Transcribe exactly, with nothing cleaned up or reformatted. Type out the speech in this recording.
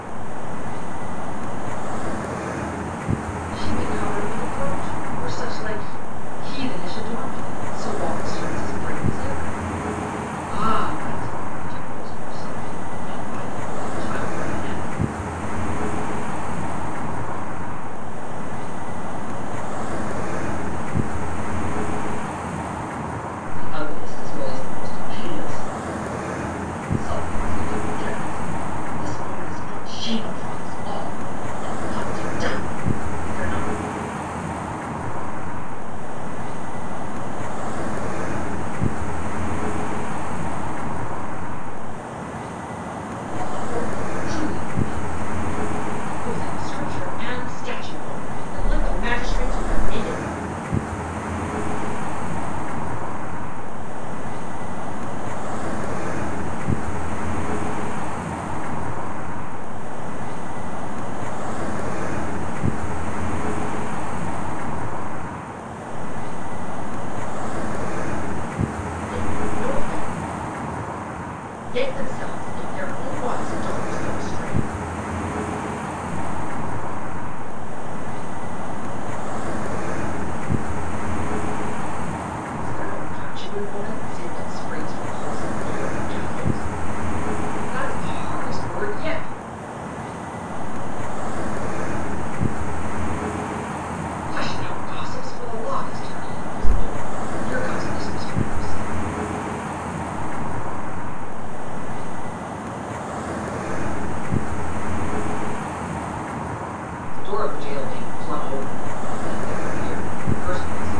Get themselves in their own wives and daughters go astray. Is there no country woman saying that springs from wholesome beer and candles? That is the hardest word yet. Hush now, gossips, for the lock is turning invisible. Here comes this Mister Rose. The door of the jail being flung open. Then they were here. In the first place,